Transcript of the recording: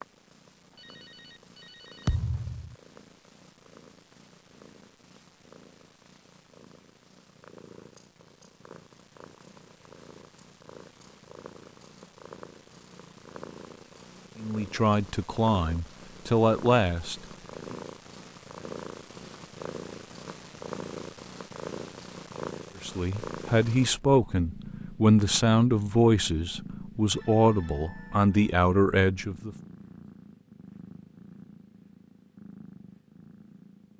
We tried to climb, till at last scarcely had he spoken when the sound of voices was audible on the outer edge of the